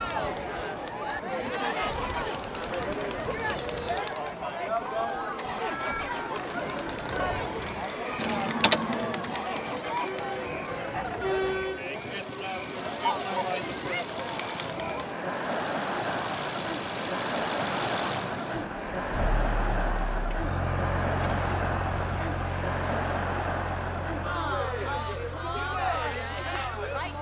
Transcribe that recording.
(no speech)